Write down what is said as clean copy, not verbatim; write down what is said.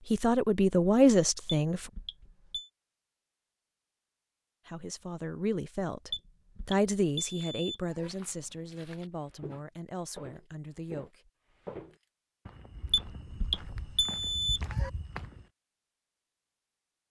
He thought it would be the wisest thing how his father really felt. Besides these, he had 8 brothers and sisters living in Baltimore and elsewhere under the yoke.